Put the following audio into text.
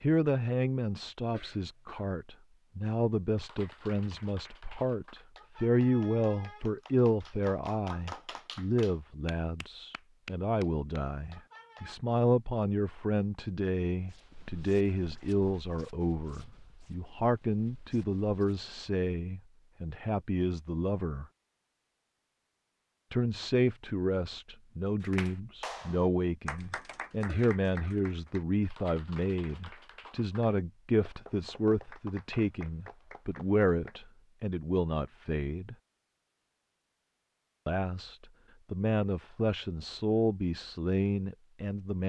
Here the hangman stops his cart. Now the best of friends must part. Fare you well, for ill fare I. Live, lads, and I will die. You smile upon your friend today. Today his ills are over. You hearken to the lover's say, and happy is the lover. Turn safe to rest, no dreams, no waking. And here, man, here's the wreath I've made. 'Tis not a gift that's worth the taking, but wear it, and it will not fade. Last, the man of flesh and soul be slain, and the man